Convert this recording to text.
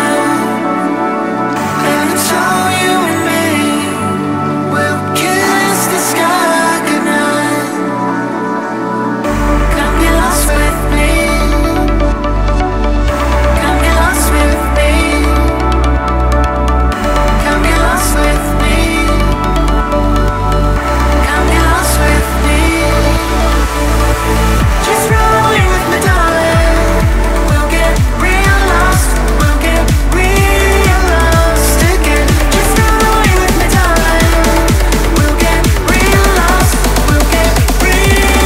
(no speech)